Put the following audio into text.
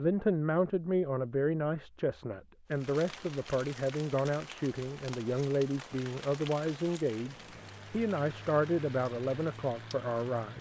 Vinton mounted me on a very nice chestnut, and the rest of the party having gone out shooting, and the young ladies being otherwise engaged, he and I started about 11 o'clock for our ride.